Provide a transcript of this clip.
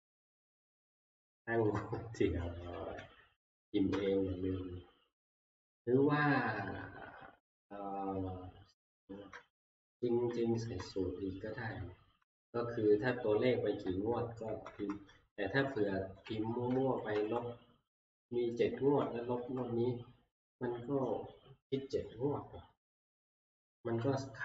นั่งจริงอิ่มเองอย่าลืมหรือว่าจริงใส่สูตรอีกก็ได้ก็คือถ้าตัวเลขไปกี่งวดก็พิมพ์แต่ถ้าเผื่อพิมพ์มั่วๆไปลบมี7 งวดแล้วลบงวดนี้มันก็คิด7 งวดมันก็